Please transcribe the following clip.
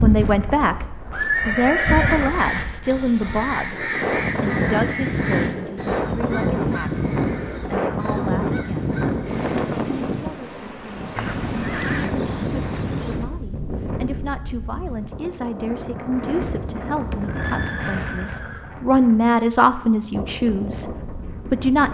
When they went back, there sat the lad, still in the bog, and he dug his skirt into his three-legged hack, and they all laughed again. And if not too violent, is, I dare say, conducive to health and consequences. Run mad as often as you choose, but do not